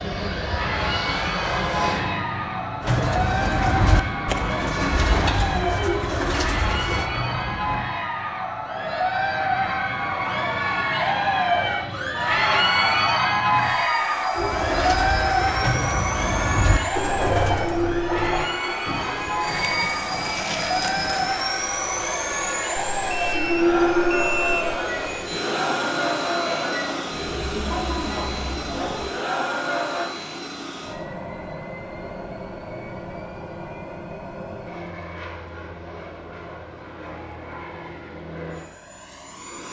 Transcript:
(no speech)